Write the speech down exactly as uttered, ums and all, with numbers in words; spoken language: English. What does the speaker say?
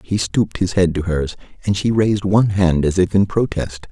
He stooped his head to hers, and she raised one hand as if in protest.